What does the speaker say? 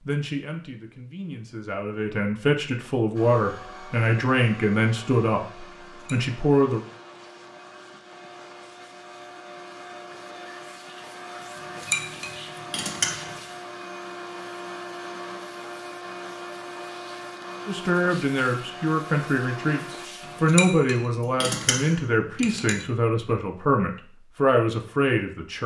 Then she emptied the conveniences out of it and fetched it full of water, and I drank and then stood up. And she poured the... disturbed in their obscure country retreats, for nobody was allowed to come into their precincts without a special permit, for I was afraid of the church.